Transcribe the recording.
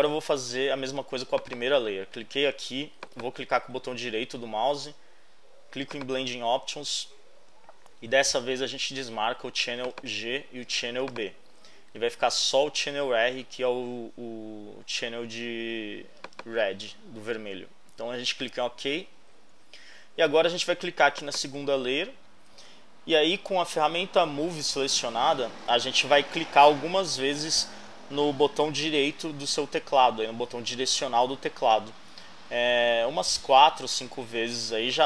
Agora eu vou fazer a mesma coisa com a primeira layer. Cliquei aqui, vou clicar com o botão direito do mouse, clico em Blending Options e dessa vez a gente desmarca o Channel G e o Channel B. E vai ficar só o Channel R, que é o Channel de Red, do vermelho. Então a gente clica em OK. E agora a gente vai clicar aqui na segunda layer. E aí com a ferramenta Move selecionada, a gente vai clicar algumas vezes no botão direito do seu teclado, aí no botão direcional do teclado. Umas 4 ou 5 vezes aí já